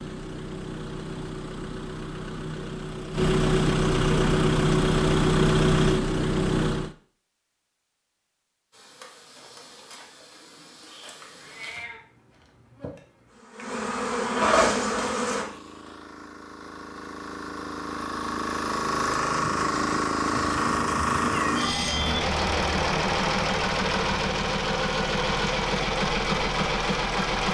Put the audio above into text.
(no speech)